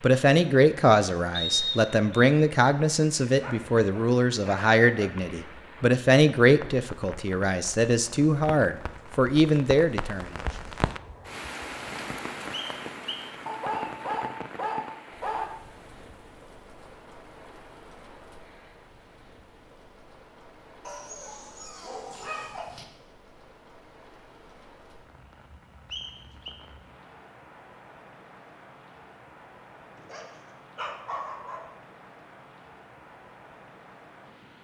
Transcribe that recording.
But if any great cause arise, let them bring the cognizance of it before the rulers of a higher dignity. But if any great difficulty arise that is too hard for even their determination,